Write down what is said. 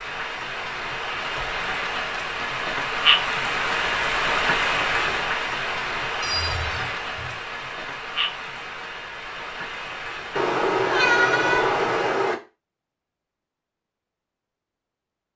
(no speech)